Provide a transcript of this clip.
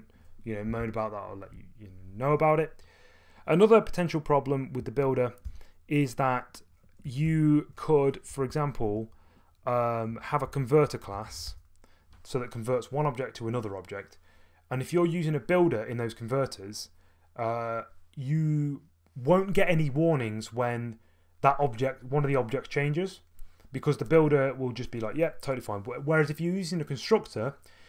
moan about that, I'll let you know about it. Another potential problem with the builder is that you could, for example, have a converter class so that converts one object to another object, and if you're using a builder in those converters, you won't get any warnings when that object, one of the objects, changes, because the builder will just be like, yeah, totally fine. Whereas if you're using a constructor,